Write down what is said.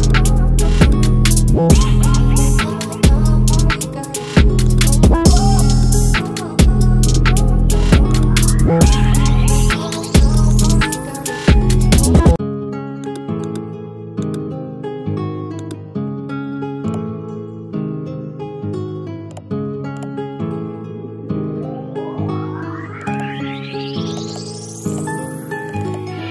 (no speech)